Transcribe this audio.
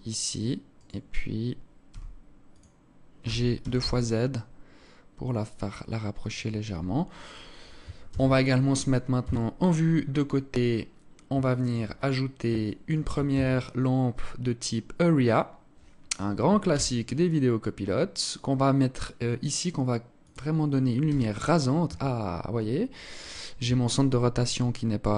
ici. Et puis G 2 fois Z pour la rapprocher légèrement. On va également se mettre maintenant en vue de côté. On va venir ajouter une première lampe de type Area, un grand classique des vidéos copilotes, qu'on va mettre ici, qu'on va vraiment donner une lumière rasante. Ah, vous voyez, j'ai mon centre de rotation qui n'est pas